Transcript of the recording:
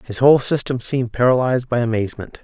His whole system seemed paralyzed by amazement.